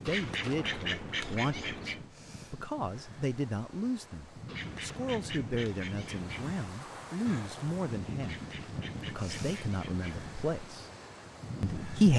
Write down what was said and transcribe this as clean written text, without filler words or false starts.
They did collect quantities because they did not lose them. Squirrels who bury their nuts in the ground lose more than half because they cannot remember the place.